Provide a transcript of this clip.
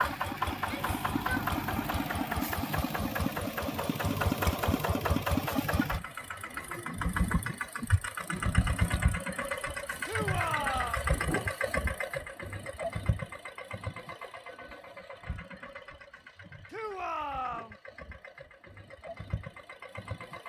(no speech)